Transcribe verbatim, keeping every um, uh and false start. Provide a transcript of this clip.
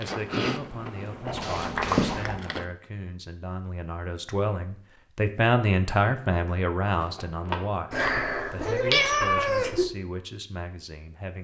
As they came upon the open spot where stand the barracoons in Don Leonardo's dwelling, they found the entire family aroused and on the watch, the heavy explosion of the Sea Witch's magazine having